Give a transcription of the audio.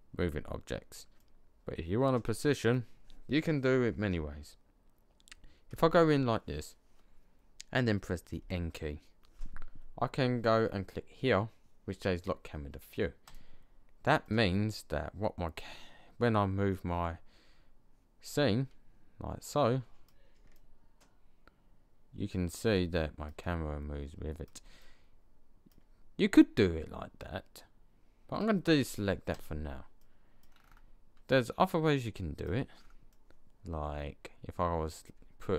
moving objects. But if you want a position, you can do it many ways. If I go in like this and then press the N key, I can go and click here, which says lock camera to view. That means that when I move my scene like so, you can see that my camera moves with it. You could do it like that, but I'm going to deselect that for now. There's other ways you can do it, like if I was